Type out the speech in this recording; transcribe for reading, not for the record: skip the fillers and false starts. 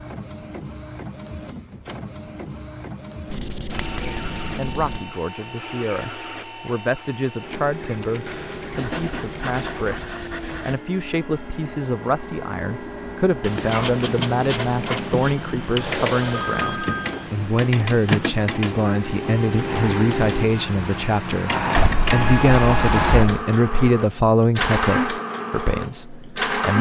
and rocky gorge of the Sierra, where vestiges of charred timber, some heaps of smashed bricks, and a few shapeless pieces of rusty iron could have been found under the matted mass of thorny creepers covering the ground. And when he heard her chant these lines, he ended his recitation of the chapter, and began also to sing, and repeated the following couplet for Baines.